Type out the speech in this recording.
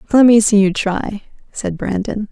Let me see you try, said Brandon.